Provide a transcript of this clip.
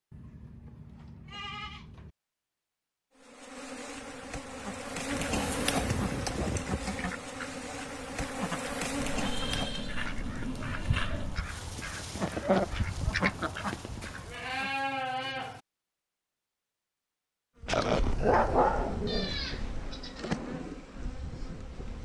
(no speech)